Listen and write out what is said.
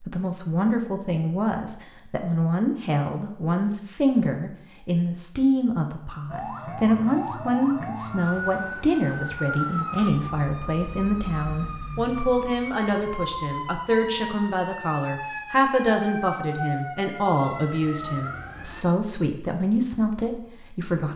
But the most wonderful thing was that when one held one's finger in the steam of the pot, then at once one could smell what dinner was ready in any fireplace in the town. One pulled him, another pushed him, a third shook him by the collar, half a dozen buffeted him, and all abused him. So sweet that when you smelt it, you forgot